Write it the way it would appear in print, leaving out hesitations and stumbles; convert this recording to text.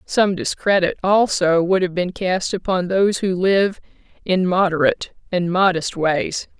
Some discredit also would have been cast upon those who live in moderate and modest ways.